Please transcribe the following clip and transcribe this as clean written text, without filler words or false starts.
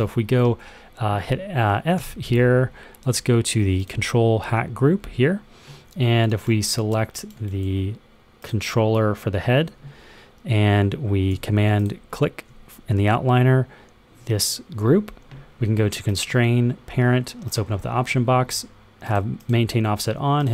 So if we go hit F here, let's go to the control hat group here. And if we select the controller for the head and we command click in the outliner this group, we can go to constrain parent. Let's open up the option box, have maintain offset on,